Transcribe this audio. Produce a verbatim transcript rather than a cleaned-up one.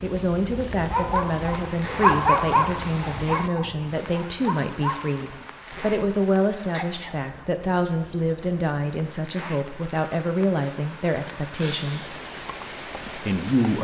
It was owing to the fact that their mother had been freed that they entertained the vague notion that they too might be freed. But it was a well-established fact that thousands lived and died in such a hope without ever realizing their expectations. And you